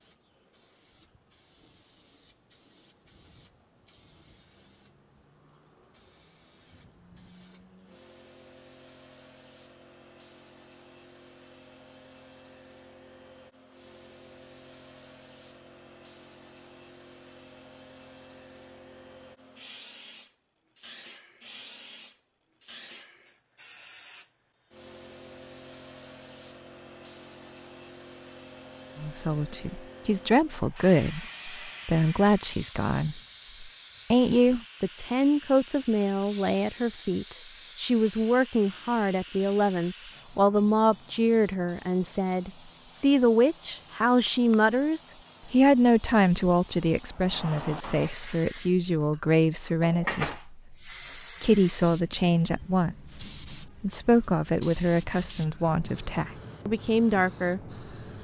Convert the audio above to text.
Solitude. He's dreadful good, but I'm glad she's gone. Ain't you? The 10 coats of mail lay at her feet. She was working hard at the 11th, while the mob jeered her and said, "See the witch, how she mutters?" He had no time to alter the expression of his face for its usual grave serenity. Kitty saw the change at once, and spoke of it with her accustomed want of tact. It became darker.